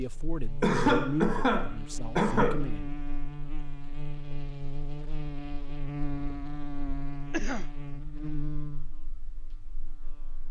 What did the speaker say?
afforded the removal of himself from command.